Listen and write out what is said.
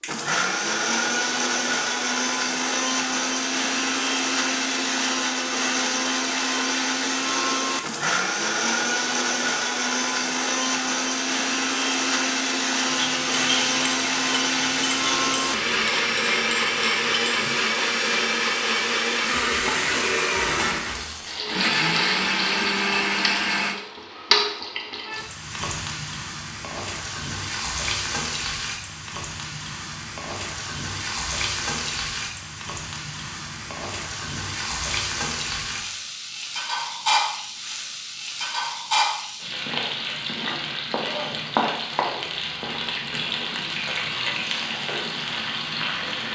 (no speech)